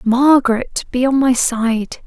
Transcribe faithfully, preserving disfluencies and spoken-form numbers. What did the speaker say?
Margaret, be on my side.